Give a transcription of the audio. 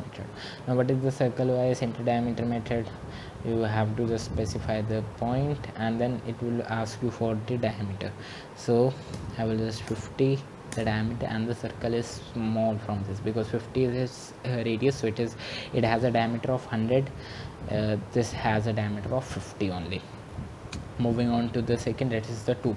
method. Now what is the circle via center diameter method? You have to just specify the point and then it will ask you for the diameter. So I will just 50 the diameter, and the circle is small from this because 50 is radius, so it has a diameter of 100. This has a diameter of 50 only. Moving on to the second, that is the 2